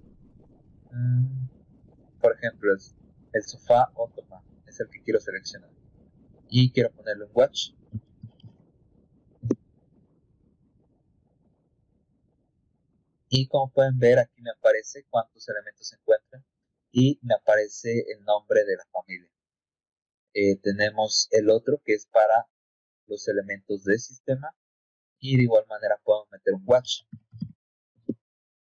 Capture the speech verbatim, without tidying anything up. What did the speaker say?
Mm, por ejemplo, el, el sofá Ottoman es el que quiero seleccionar. Y quiero ponerlo en Watch. Y como pueden ver, aquí me aparece cuántos elementos se encuentran. Y me aparece el nombre de la familia. Eh, tenemos el otro que es para los elementos del sistema. Y de igual manera podemos meter un watch.